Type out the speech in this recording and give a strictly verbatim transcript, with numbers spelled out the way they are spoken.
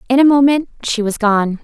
In a moment, she was gone.